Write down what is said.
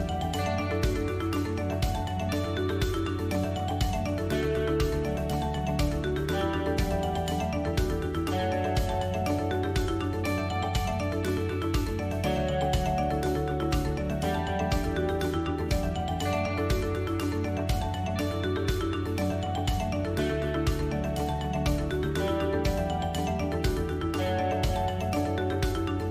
(no speech)